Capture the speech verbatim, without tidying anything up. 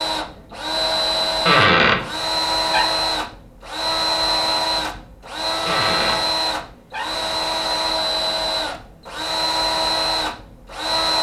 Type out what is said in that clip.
(no speech)